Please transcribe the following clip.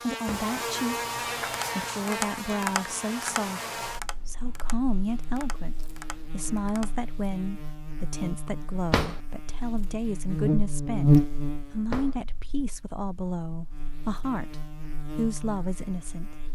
and on that cheek, and for that brow so soft, so calm yet eloquent, the smiles that win, the tints that glow, that tell of days and goodness spent, a mind at peace with all below, a heart whose love is innocent.